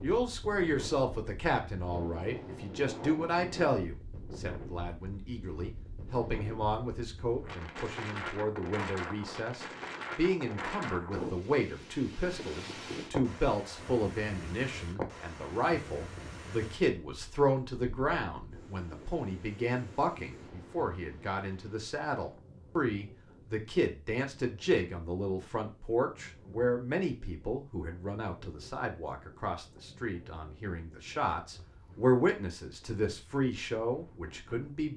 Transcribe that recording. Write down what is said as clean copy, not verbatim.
You'll square yourself with the captain, all right, if you just do what I tell you, said Gladwin eagerly, helping him on with his coat and pushing him toward the window recess. Being encumbered with the weight of 2 pistols, 2 belts full of ammunition, and the rifle, the kid was thrown to the ground when the pony began bucking before he had got into the saddle. Free, the kid danced a jig on the little front porch, where many people who had run out to the sidewalk across the street on hearing the shots were witnesses to this free show which couldn't be